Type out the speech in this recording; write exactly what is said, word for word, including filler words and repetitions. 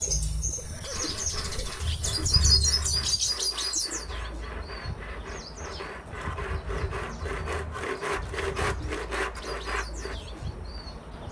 (no speech)